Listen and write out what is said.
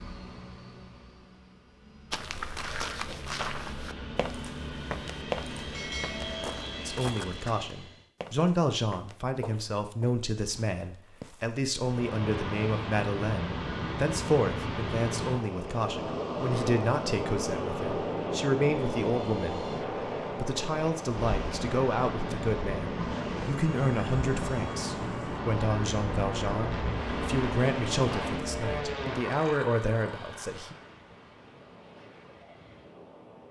Only with caution. Jean Valjean, finding himself known to this man, at least only under the name of Madeleine, thenceforth advanced only with caution. When he did not take Cosette with him, she remained with the old woman. But the child's delight is to go out with the good man. "You can earn 100 francs, went on Jean Valjean, "if you will grant me shelter for this night." At the hour or thereabouts